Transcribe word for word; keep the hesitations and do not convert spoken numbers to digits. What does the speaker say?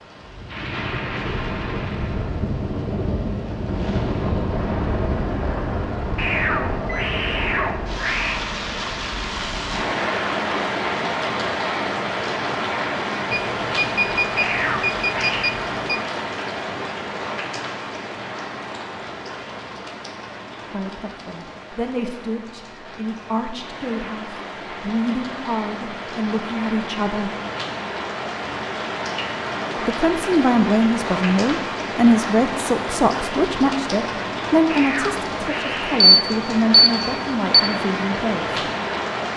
Then they stood in an arched gatehouse, breathing hard and looking at each other. The crimson brown blow in his buttonhole and his red silk socks, which matched it, lent an artistic touch of colour to the conventional black and white of his evening clothes.